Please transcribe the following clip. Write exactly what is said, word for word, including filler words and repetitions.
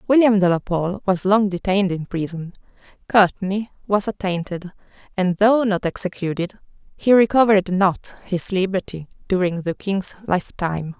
William de la Pole was long detained in prison. Courtenay was attainted, and though not executed, he recovered not his liberty during the king's lifetime.